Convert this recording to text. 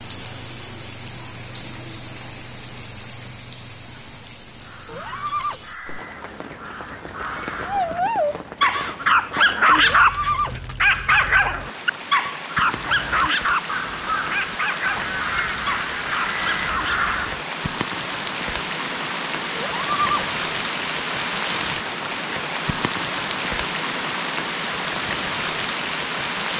(no speech)